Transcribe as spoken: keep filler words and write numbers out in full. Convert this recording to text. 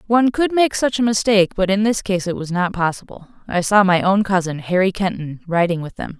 One could make such a mistake, but in this case it was not possible. I saw my own cousin, Harry Kenton, riding with them.